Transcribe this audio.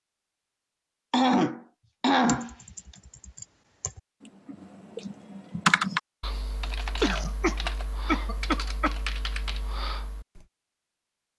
(no speech)